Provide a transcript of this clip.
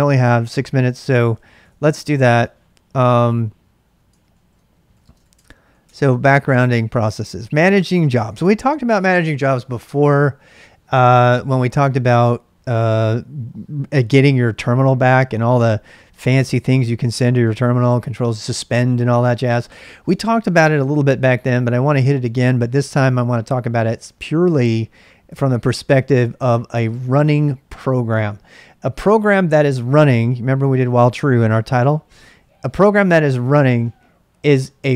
I only have 6 minutes, so let's do that. So backgrounding processes, managing jobs. We talked about managing jobs before when we talked about getting your terminal back and all the fancy things you can send to your terminal, controls suspend and all that jazz. We talked about it a little bit back then, but I want to hit it again. But this time I want to talk about it purely from the perspective of a running program. A program that is running, remember we did while true in our title? A program that is running is a